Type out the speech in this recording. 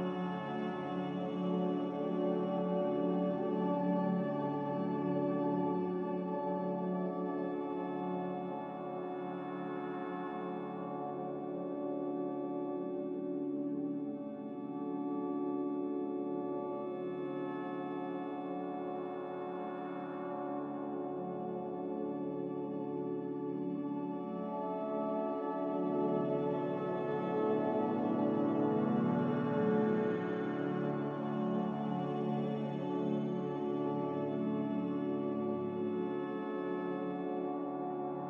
(no speech)